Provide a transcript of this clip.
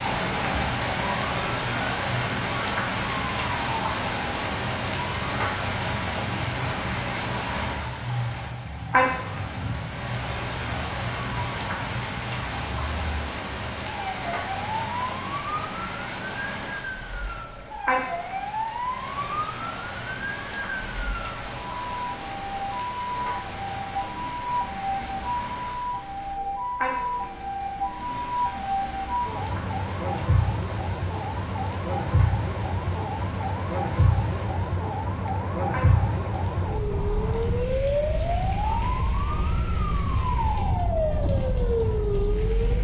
I